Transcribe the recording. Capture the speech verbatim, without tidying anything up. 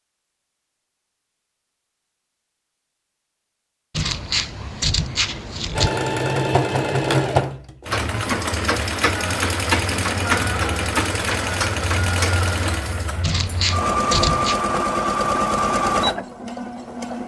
(no speech)